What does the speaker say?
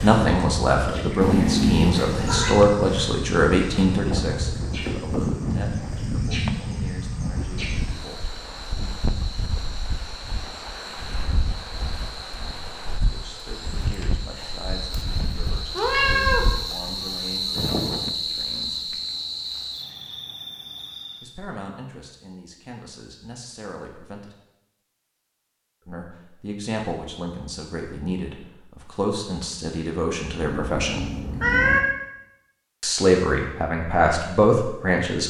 Nothing was left of the brilliant schemes of the historic legislature of 1836. His paramount interest in these canvases necessarily prevented the example which Lincoln so greatly needed of close and steady devotion to their profession. Slavery having passed both branches